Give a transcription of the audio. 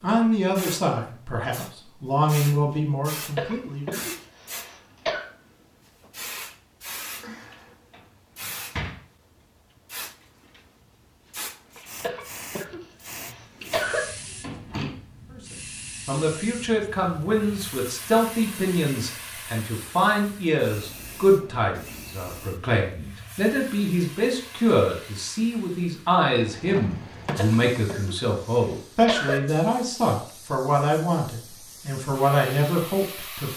On the other side, perhaps, longing will be more completely relieved. From the future come winds with stealthy pinions, and to fine ears good tidings are proclaimed. Let it be his best cure to see with his eyes him who maketh himself whole. Especially that I sought for what I wanted, and for what I never hoped to